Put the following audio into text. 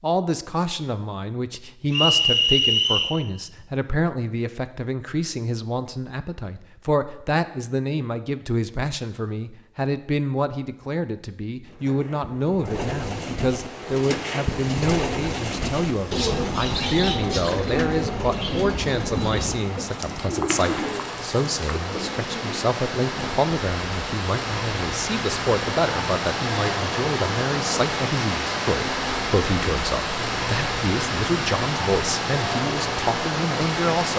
All this caution of mine, which he must have taken for coyness, had apparently the effect of increasing his wanton appetite; for that is the name I give to his passion for me. Had it been what he declared it to be, you would not know of it now, because there would have been no occasion to tell you of it. I fear me, though, there is but poor chance of my seeing such a pleasant sight." So saying, he stretched himself at length upon the ground, that he might not only see the sport the better, but that he might enjoy the merry sight at his ease. "Good," quoth he to himself, "that is Little John's voice, and he is talking in anger also.